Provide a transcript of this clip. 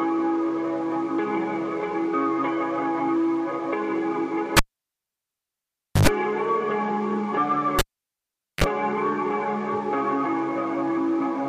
(no speech)